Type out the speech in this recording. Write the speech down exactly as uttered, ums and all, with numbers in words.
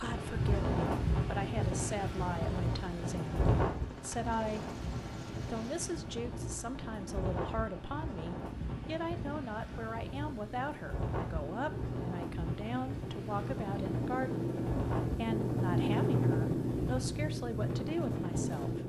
God forgive me, but I had a sad lie at my tongue's end. Said I, though Missus Jewkes is sometimes a little hard upon me, yet I know not where I am without her. I go up, and I come down, to walk about in the garden, and not having her, know scarcely what to do with myself.